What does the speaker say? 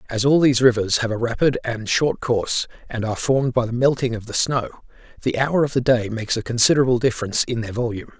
As all these rivers have a rapid and short course and are formed by the melting of the snow, the hour of the day makes a considerable difference in their volume.